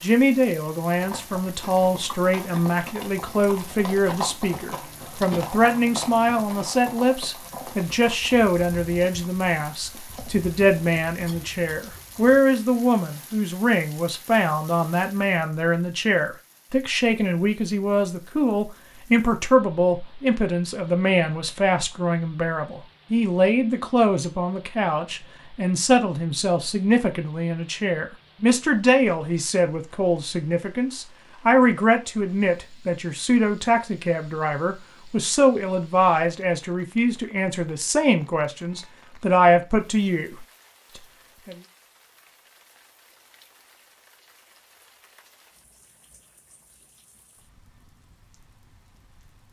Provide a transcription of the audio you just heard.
Jimmy Dale glanced from the tall, straight, immaculately clothed figure of the speaker, from the threatening smile on the set lips that just showed under the edge of the mask, to the dead man in the chair. Where is the woman whose ring was found on that man there in the chair? Thick-shaken and weak as he was, the cool, imperturbable impotence of the man was fast growing unbearable. He laid the clothes upon the couch and settled himself significantly in a chair. "Mr. Dale," he said with cold significance, "I regret to admit that your pseudo-taxicab driver was so ill-advised as to refuse to answer the same questions that I have put to you."